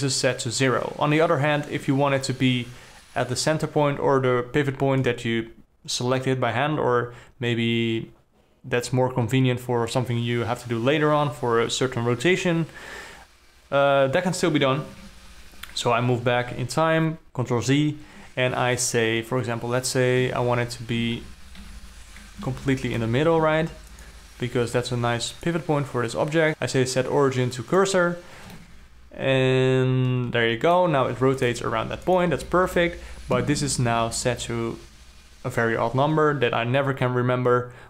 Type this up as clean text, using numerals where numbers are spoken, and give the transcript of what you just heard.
is set to 0. On the other hand, if you want it to be at the center point or the pivot point that you selected by hand, or maybe that's more convenient for something you have to do later on for a certain rotation, that can still be done. So I move back in time, Ctrl Z, and I say, for example, let's say I want it to be completely in the middle, right? Because that's a nice pivot point for this object. I say set origin to cursor, and there you go. Now it rotates around that point, that's perfect. But this is now set to a very odd number that I never can remember